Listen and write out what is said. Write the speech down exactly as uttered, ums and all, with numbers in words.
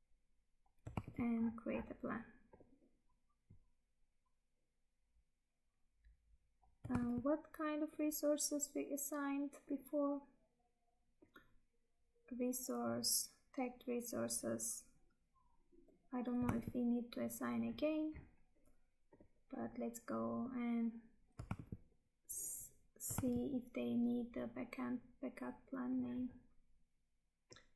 and create a plan. Uh, what kind of resources we assigned before? Resource, tagged resources. I don't know if we need to assign again, but let's go and see if they need the backend backup plan name.